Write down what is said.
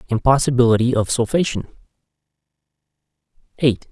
Impossibility of solvation. 8.